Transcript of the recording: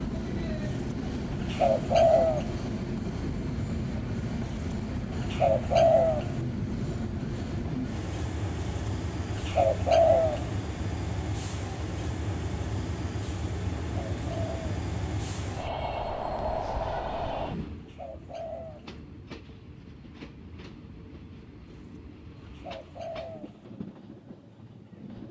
(no speech)